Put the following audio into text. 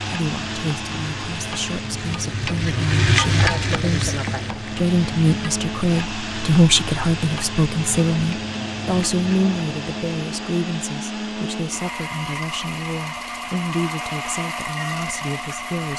Everyone tasted me across the short space of prairie land she had to traverse, dreading to meet Mr. Craig, to whom she could hardly have spoken civilly. It also enumerated the various grievances which they suffered in the Russian war, and indeed would to excite the animosity of his hearers